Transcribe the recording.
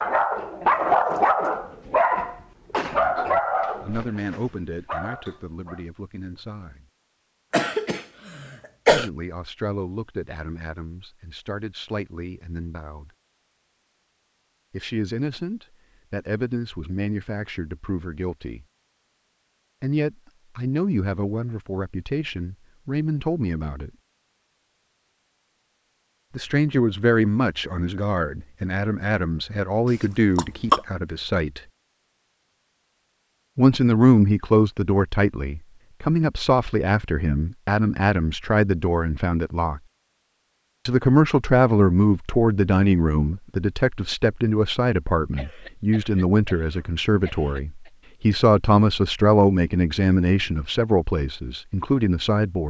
Another man opened it, and I took the liberty of looking inside. Presently, Ostrello looked at Adam Adams and started slightly and then bowed. If she is innocent, that evidence was manufactured to prove her guilty. And yet, I know you have a wonderful reputation. Raymond told me about it. The stranger was very much on his guard, and Adam Adams had all he could do to keep out of his sight. Once in the room, he closed the door tightly. Coming up softly after him, Adam Adams tried the door and found it locked. As the commercial traveler moved toward the dining room, the detective stepped into a side apartment, used in the winter as a conservatory. He saw Thomas Ostrello make an examination of several places, including the sideboard.